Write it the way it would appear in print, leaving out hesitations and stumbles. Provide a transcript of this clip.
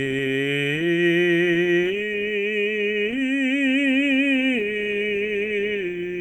(no speech)